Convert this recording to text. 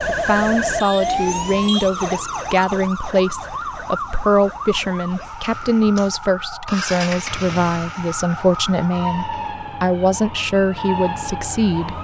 Profound solitude reigned over this gathering place of pearl fishermen. Captain Nemo's first concern was to revive this unfortunate man. I wasn't sure he would succeed.